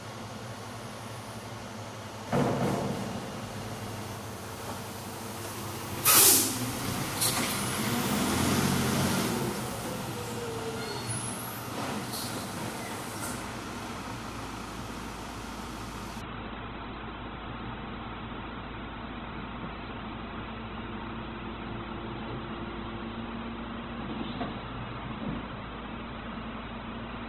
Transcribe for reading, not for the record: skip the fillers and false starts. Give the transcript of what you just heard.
(no speech)